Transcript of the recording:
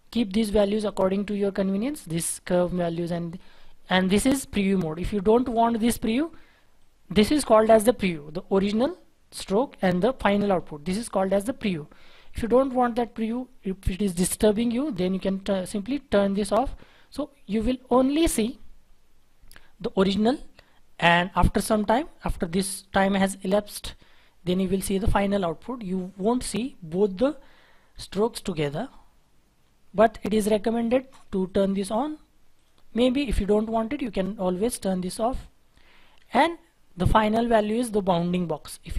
keep these values according to your convenience, this curve values, and this is preview mode. If you don't want this preview, this is called as the preview, the original stroke and the final output. This is called as the preview. If you don't want that preview, if it is disturbing you, then you can simply turn this off. So you will only see the original, and after some time, after this time has elapsed, then you will see the final output. You won't see both the strokes together, but it is recommended to turn this on. Maybe if you don't want it, you can always turn this off. And the final value is the bounding box. If